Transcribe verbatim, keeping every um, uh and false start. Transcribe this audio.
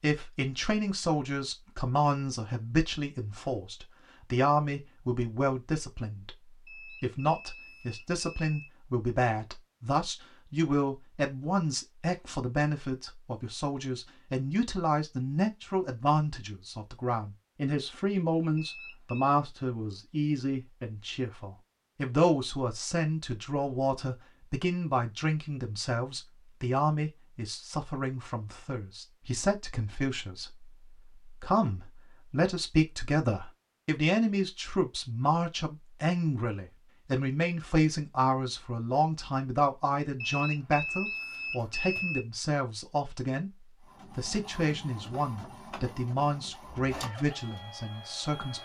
If in training soldiers commands are habitually enforced, the army will be well disciplined. If not, its discipline will be bad. Thus, you will at once act for the benefit of your soldiers and utilize the natural advantages of the ground. In his free moments, the master was easy and cheerful. If those who are sent to draw water begin by drinking themselves, the army is suffering from thirst. He said to Confucius, "Come, let us speak together. If the enemy's troops march up angrily and remain facing ours for a long time without either joining battle or taking themselves off again, the situation is one that demands great vigilance and circumspection.